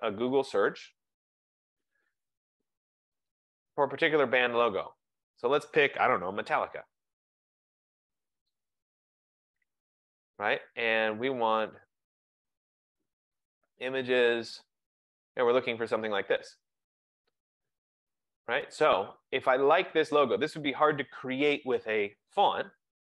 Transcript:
a Google search for a particular band logo. So let's pick, I don't know, Metallica. Right? And we want images, and we're looking for something like this. Right? So if I like this logo, this would be hard to create with a font,